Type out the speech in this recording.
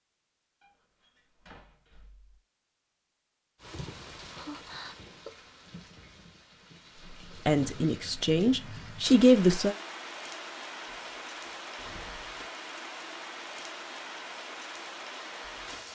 And in exchange, she gave the son